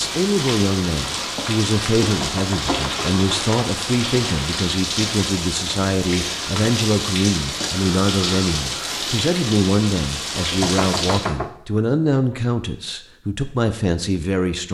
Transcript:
amiable young man. He was a favorite with everybody and was thought a free thinker because he frequented the society of Angelo Carini and Leonardo Rennie. Presented me one day, as we were out walking, to an unknown countess who took my fancy very strongly.